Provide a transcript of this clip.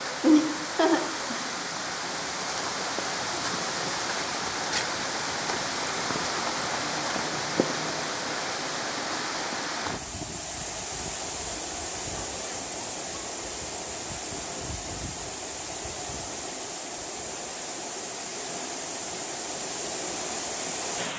(no speech)